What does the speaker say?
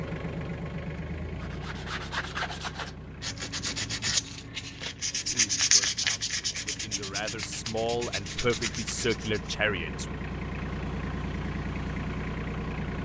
Zeus was mounted within the rather small and perfectly circular chariot.